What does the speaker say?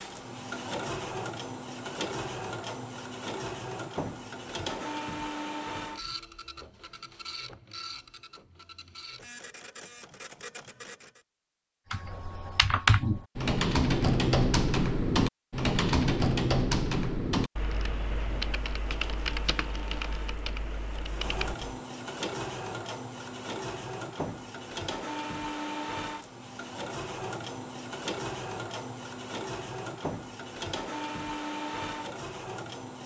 (no speech)